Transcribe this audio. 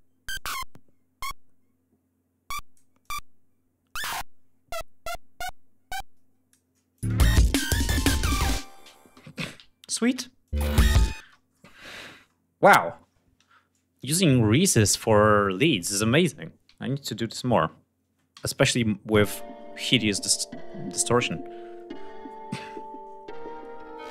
Sweet. Wow. Using Reese's for leads is amazing. I need to do this more. Especially with hideous distortion.